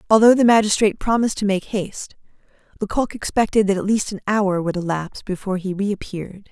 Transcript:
Although the magistrate promised to make haste, Lecoq expected that at least an hour would elapse before he reappeared.